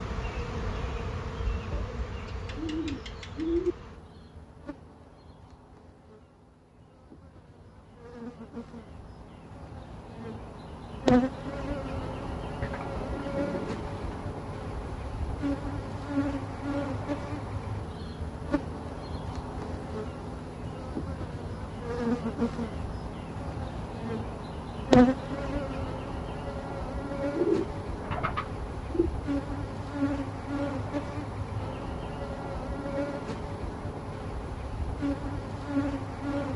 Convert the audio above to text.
(no speech)